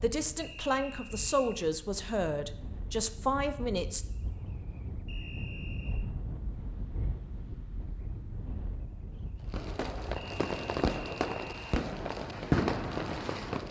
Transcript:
The distant clank of the soldiers was heard just 5 minutes